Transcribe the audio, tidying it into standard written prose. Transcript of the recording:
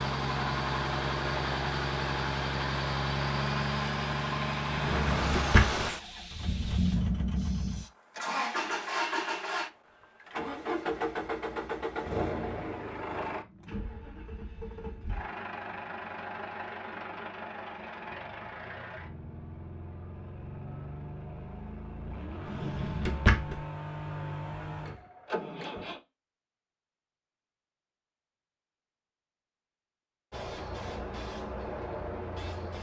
(no speech)